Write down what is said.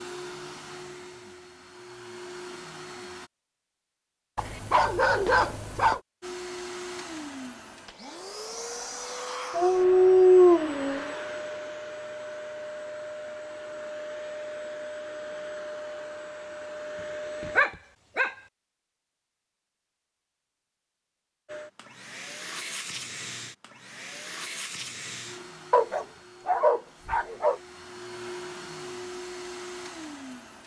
(no speech)